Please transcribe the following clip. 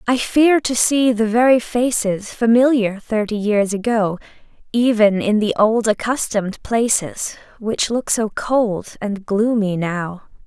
I fear to see the very faces familiar 30 years ago, even in the old accustomed places, which look so cold and gloomy now.